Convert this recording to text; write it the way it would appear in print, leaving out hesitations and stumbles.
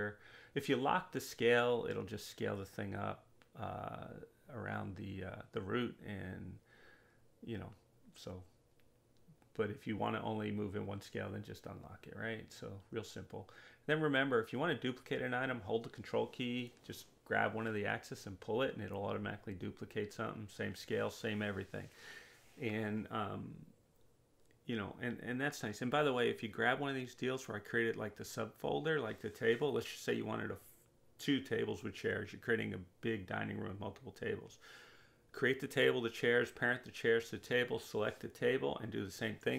If you lock the scale, it'll just scale the thing up around the root, and so. But if you want to only move in one scale, then just unlock it, right? So real simple. Then remember, if you want to duplicate an item, hold the control key, just grab one of the axes and pull it, and it'll automatically duplicate something. Same scale, same everything. And and that's nice. And by the way, if you grab one of these deals where I created like the subfolder, like the table, let's just say you wanted 2 tables with chairs. You're creating a big dining room with multiple tables. Create the table, the chairs, parent the chairs to the table, select the table, and do the same thing.